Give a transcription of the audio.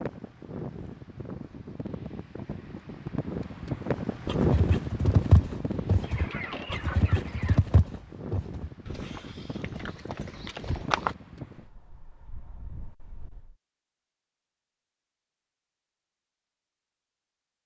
(no speech)